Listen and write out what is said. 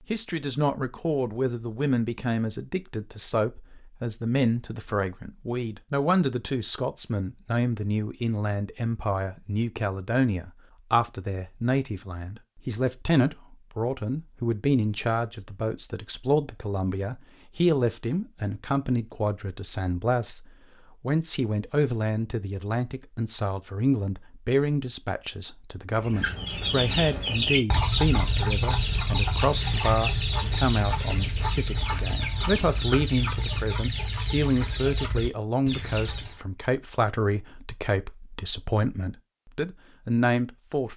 History does not record whether the women became as addicted to soap as the men to the fragrant weed. No wonder the two Scotsmen named the new inland empire New Caledonia after their native land. His lieutenant, Broughton, who had been in charge of the boats that explored the Columbia, here left him and accompanied Quadra to San Blas, whence he went overland to the Atlantic and sailed for England, bearing dispatches to the government. Gray had indeed been up the river and had crossed the bar and come out on the Pacific again. Let us leave him for the present, stealing furtively along the coast from Cape Flattery to Cape Disappointment, and named Fort